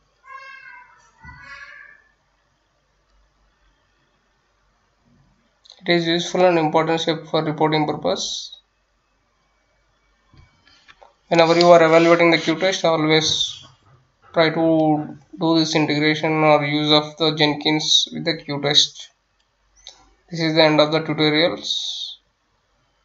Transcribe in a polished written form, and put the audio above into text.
It is useful and important step for reporting purpose. Whenever you are evaluating the Q-test, always try to do this integration or use of the Jenkins with the Q-test. This is the end of the tutorials.